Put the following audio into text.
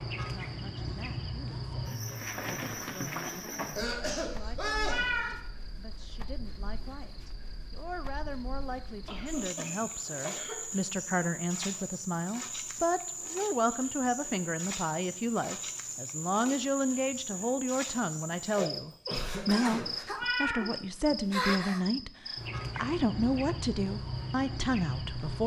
But she didn't lie quiet. You're rather more likely to hinder than help, sir, Mr. Carter answered with a smile. But you're welcome to have a finger in the pie if you like, as long as you'll engage to hold your tongue when I tell you. Mel, after what you said to me the other night, I don't know what to do. My tongue out before